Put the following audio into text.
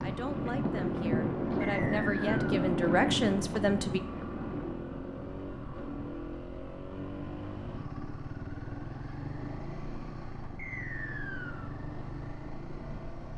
I don't like them here, but I've never yet given directions for them to be...